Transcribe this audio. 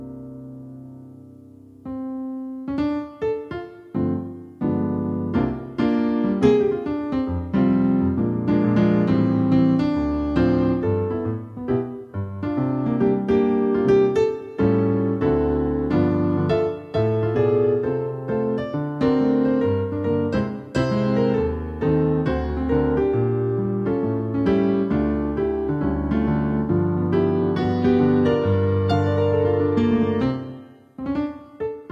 (no speech)